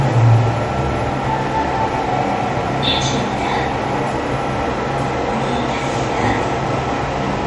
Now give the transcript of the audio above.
(no speech)